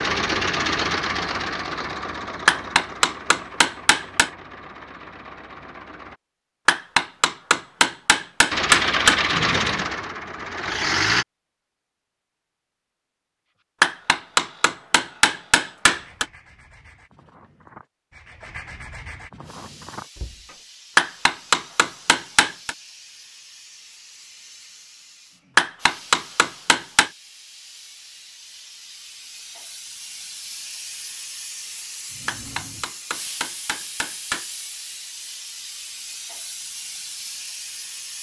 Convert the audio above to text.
(no speech)